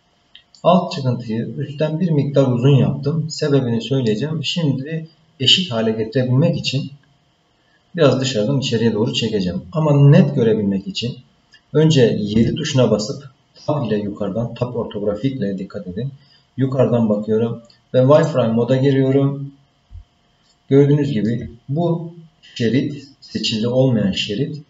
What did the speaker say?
Alt çıkıntıyı üstten bir miktar uzun yaptım. Sebebini söyleyeceğim. Şimdi eşit hale getirebilmek için biraz dışarıdan içeriye doğru çekeceğim. Ama net görebilmek için önce 7 tuşuna basıp tab ile yukarıdan, tab ortografikle dikkat edin. Yukarıdan bakıyorum ve wireframe moda giriyorum. Gördüğünüz gibi bu şerit, seçili olmayan şerit